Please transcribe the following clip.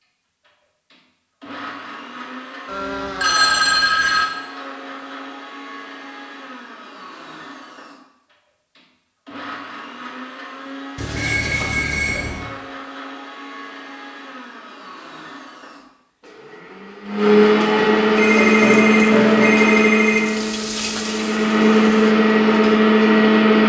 (no speech)